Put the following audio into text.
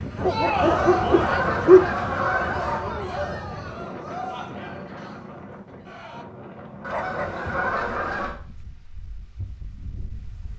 (no speech)